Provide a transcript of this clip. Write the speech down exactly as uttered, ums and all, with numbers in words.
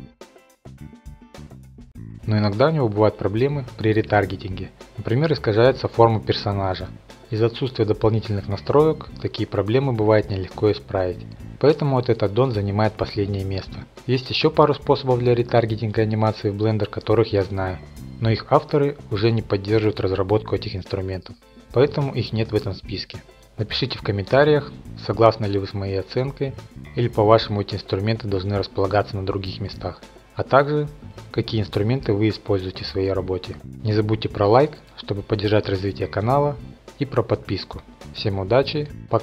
Но иногда у него бывают проблемы при ретаргетинге. Например, искажается форма персонажа. Из-за отсутствия дополнительных настроек такие проблемы бывает нелегко исправить. Поэтому вот этот аддон занимает последнее место. Есть еще пару способов для ретаргетинга анимации в Blender, которых я знаю. Но их авторы уже не поддерживают разработку этих инструментов. Поэтому их нет в этом списке. Напишите в комментариях, согласны ли вы с моей оценкой, или по-вашему эти инструменты должны располагаться на других местах. А также, какие инструменты вы используете в своей работе. Не забудьте про лайк, чтобы поддержать развитие канала, и про подписку. Всем удачи, пока!